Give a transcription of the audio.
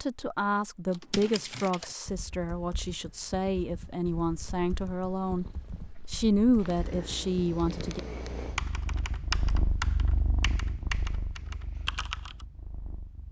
wanted to ask the Biggest Frog's sister what she should say if anyone sang to her alone. She knew that if she wanted to get